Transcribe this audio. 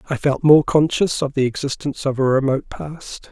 I felt more conscious of the existence of a remote past.